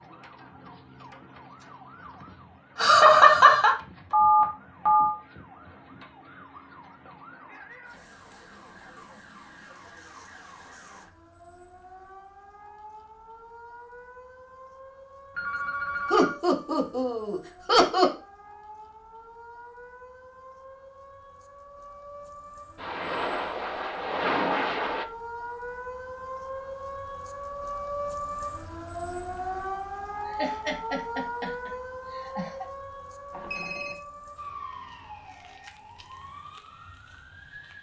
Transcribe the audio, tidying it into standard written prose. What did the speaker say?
(no speech)